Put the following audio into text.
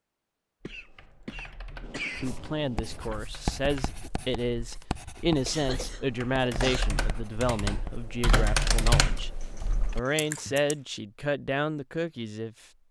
who planned this course, says it is, in a sense, a dramatization of the development of geographical knowledge. Lorraine said she'd cut down the cookies if